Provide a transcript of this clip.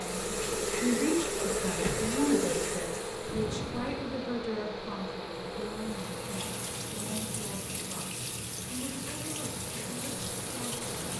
We reached the site of one oasis, which right with the verdure of concrete and glowing mountains, and then towards the front. And we overlooked the rich